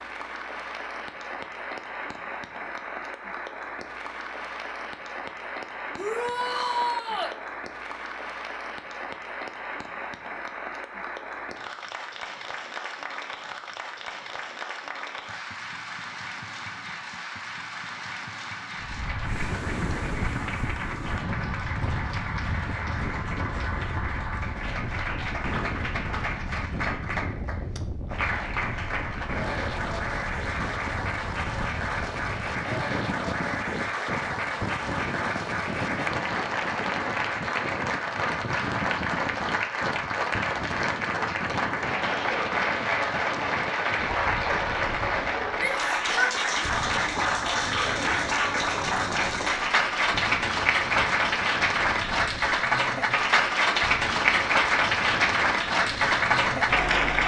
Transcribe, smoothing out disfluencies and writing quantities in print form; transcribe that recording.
(no speech)